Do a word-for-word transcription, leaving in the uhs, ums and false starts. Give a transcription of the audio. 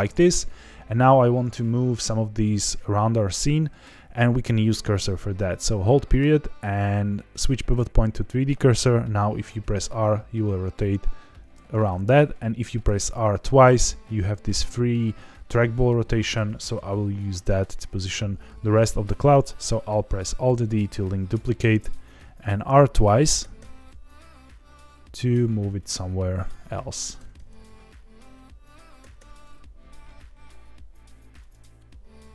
like this. And now I want to move some of these around our scene, and we can use cursor for that. So hold period and switch pivot point to three D cursor. Now if you press R, you will rotate around that, and if you press R twice, you have this free trackball rotation, so I will use that to position the rest of the clouds. So I'll press Alt D to link duplicate and R twice to move it somewhere else.